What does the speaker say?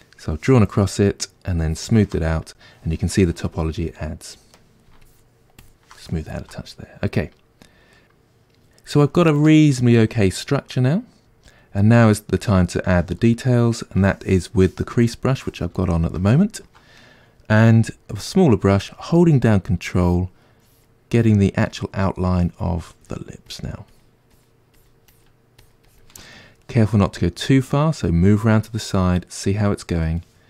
So I've drawn across it and then smoothed it out, and you can see the topology it adds. Smooth out a touch there. Okay. So I've got a reasonably okay structure now, and now is the time to add the details, and that is with the crease brush, which I've got on at the moment, and a smaller brush, holding down Control, getting the actual outline of the lips now. Careful not to go too far, so move around to the side, see how it's going,